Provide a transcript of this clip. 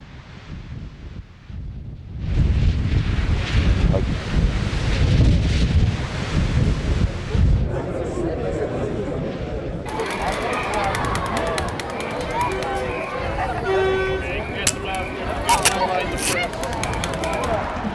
(no speech)